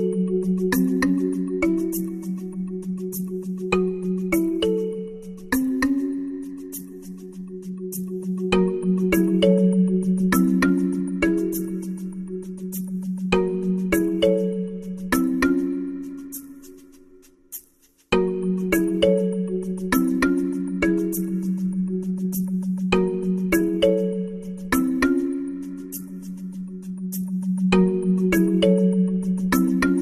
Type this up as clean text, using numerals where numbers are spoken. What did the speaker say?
(no speech)